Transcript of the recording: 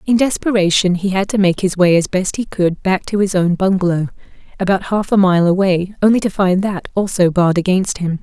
In desperation, he had to make his way as best he could back to his own bungalow, about half a mile away, only to find that also barred against him.